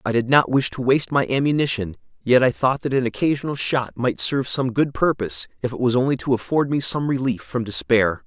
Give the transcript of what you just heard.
I did not wish to waste my ammunition, yet I thought that an occasional shot might serve some good purpose if it was only to afford me some relief from despair.